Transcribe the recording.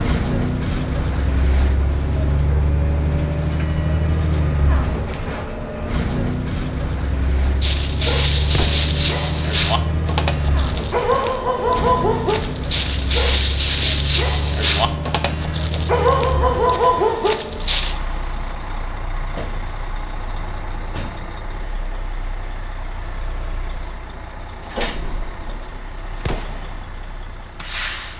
(no speech)